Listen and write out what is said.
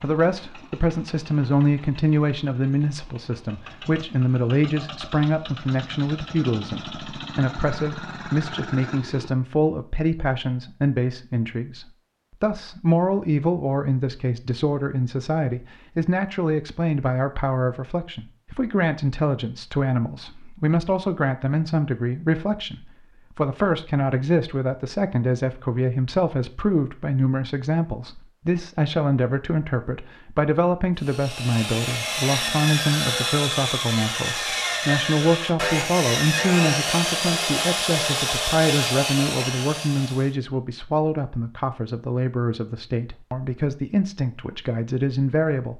For the rest, the present system is only a continuation of the municipal system, which in the Middle Ages sprang up in connection with feudalism, an oppressive, mischief-making system full of petty passions and base intrigues. Thus, moral evil, or in this case disorder in society, is naturally explained by our power of reflection. If we grant intelligence to animals, we must also grant them in some degree reflection, for the first cannot exist without the second, as F. Cuvier himself has proved by numerous examples. This I shall endeavor to interpret by developing to the best of my ability the Lacanianism of the philosophical naturalist. National workshops will follow, and soon, as a consequence, the excess of the proprietor's revenue over the workingman's wages will be swallowed up in the coffers of the laborers of the state, because the instinct which guides it is invariable,